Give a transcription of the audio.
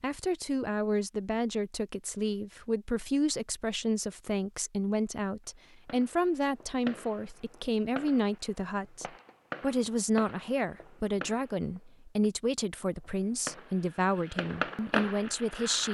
After 2 hours, the badger took its leave with profuse expressions of thanks and went out, and from that time forth it came every night to the hut. But it was not a hare, but a dragon, and it waited for the prince and devoured him, and went with his sheep